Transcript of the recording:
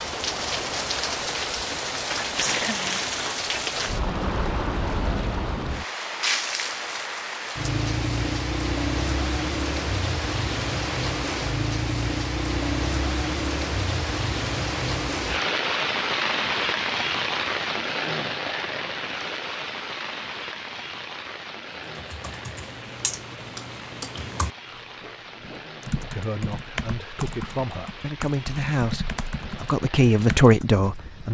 Her knock and took it from her. I'm going to come into the house. I've got the key of the turret door.